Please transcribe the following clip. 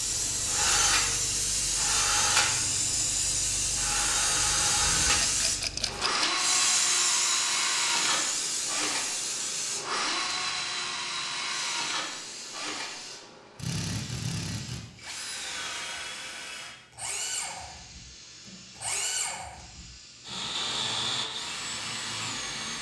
(no speech)